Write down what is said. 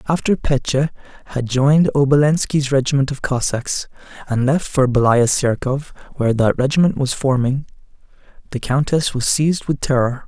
After Petya had joined Obolensky's regiment of Cossacks and left for Belaya Serkov, where that regiment was forming, the Countess was seized with terror.